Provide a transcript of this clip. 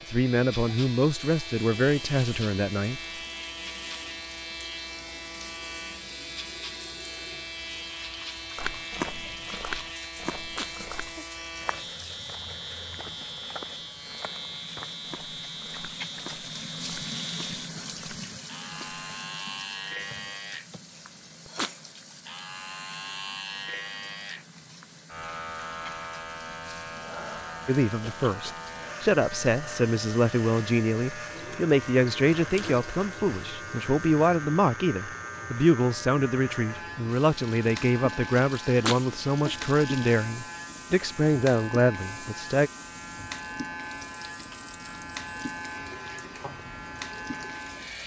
3 men upon whom most rested were very taciturn that night. Relief of the first. "Shut up, Seth," said Mrs. Leffingwell genially. "You'll make the young stranger think you're plumb foolish, which won't be wide of the mark, either." The bugles sounded the retreat, and reluctantly they gave up the ground which they had won with so much courage and daring. Dick sprang down gladly, but staggered.